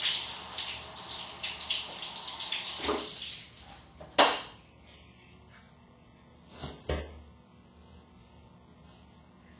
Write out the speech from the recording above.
(no speech)